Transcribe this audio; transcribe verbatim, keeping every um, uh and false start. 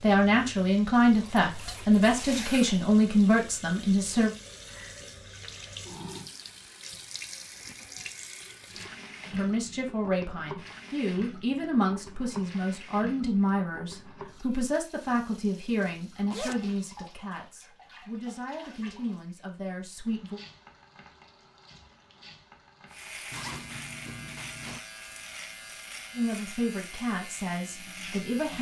They are naturally inclined to theft, and the best education only converts them into servants for mischief or rapine. You, even amongst Pussy's most ardent admirers, who possess the faculty of hearing and have heard the music of cats, would desire the continuance of their sweet voice. Of a favorite cat says that if a